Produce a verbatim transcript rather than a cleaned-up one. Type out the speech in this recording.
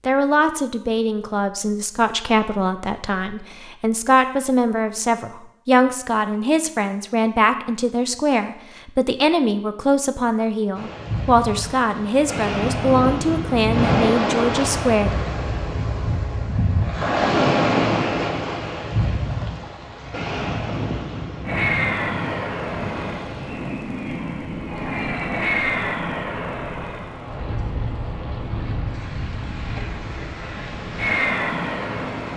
There were lots of debating clubs in the Scotch capital at that time, and Scott was a member of several. Young Scott and his friends ran back into their square, but the enemy were close upon their heel. Walter Scott and his brothers belonged to a clan that made George's Square.